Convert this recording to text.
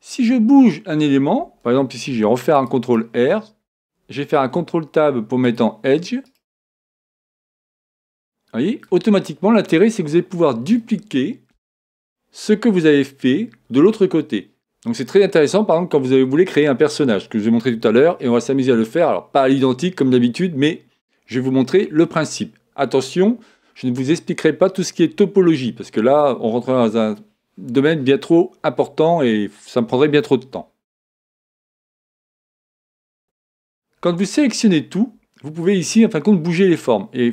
Si je bouge un élément, par exemple ici, je vais refaire un CTRL R, je vais faire un CTRL Tab pour mettre en Edge. Vous voyez, automatiquement, l'intérêt, c'est que vous allez pouvoir dupliquer ce que vous avez fait de l'autre côté. Donc c'est très intéressant, par exemple, quand vous voulez créer un personnage, que je vous ai montré tout à l'heure, et on va s'amuser à le faire, alors pas à l'identique comme d'habitude, mais je vais vous montrer le principe. Attention, je ne vous expliquerai pas tout ce qui est topologie, parce que là, on rentrera dans un domaine bien trop important et ça me prendrait bien trop de temps. Quand vous sélectionnez tout, vous pouvez ici, en fin de compte, bouger les formes. Et